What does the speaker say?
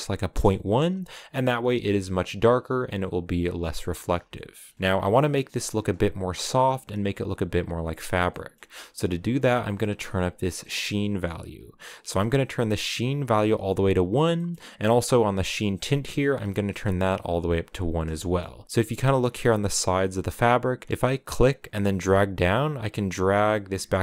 like a 0.1, and that way it is much darker and it will be less reflective. Now I want to make this look a bit more soft and make it look a bit more like fabric. So to do that, I'm going to turn up this sheen value. So I'm going to turn the sheen value all the way to 1, and also on the sheen tint here, I'm going to turn that all the way up to 1 as well. So if you kind of look here on the sides of the fabric, if I click and then drag down, I can drag this back